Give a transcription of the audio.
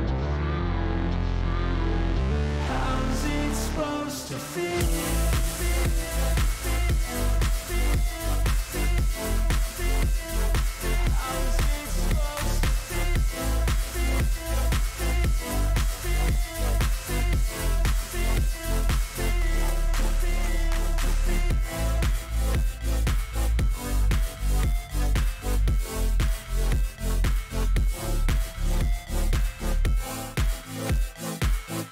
How's it supposed to feel?